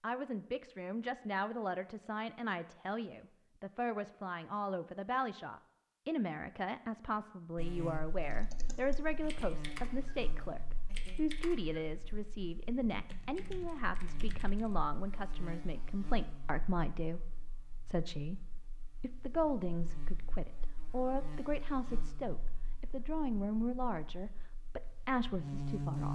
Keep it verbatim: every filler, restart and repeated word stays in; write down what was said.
I was in Bick's room just now with a letter to sign, and I tell you, the fur was flying all over the bally shop. In America, as possibly you are aware, there is a regular post of an estate clerk, whose duty it is to receive in the neck anything that happens to be coming along when customers make complaint. Mark might do, said she, if the Goldings could quit it, or the great house at Stoke, if the drawing-room were larger, but Ashworth is too far off.